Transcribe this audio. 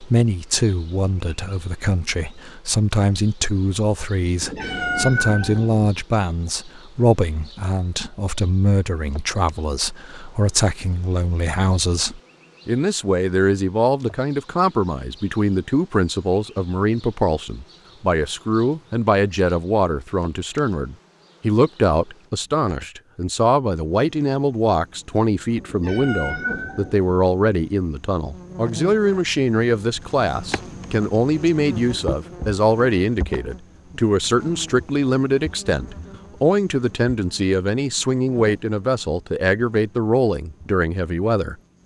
Many too wandered over the country, sometimes in 2s or 3s, sometimes in large bands, robbing and often murdering travellers or attacking lonely houses. In this way there is evolved a kind of compromise between the two principles of marine propulsion, by a screw and by a jet of water thrown to sternward. He looked out, astonished, and saw by the white enameled walks 20 feet from the window that they were already in the tunnel. Auxiliary machinery of this class can only be made use of, as already indicated, to a certain strictly limited extent, owing to the tendency of any swinging weight in a vessel to aggravate the rolling during heavy weather.